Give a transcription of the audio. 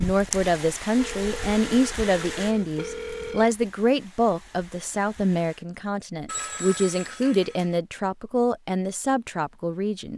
Northward of this country and eastward of the Andes lies the great bulk of the South American continent, which is included in the tropical and the subtropical regions.